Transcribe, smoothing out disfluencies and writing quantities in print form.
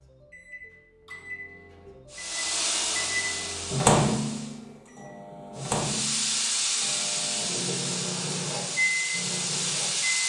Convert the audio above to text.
(no speech)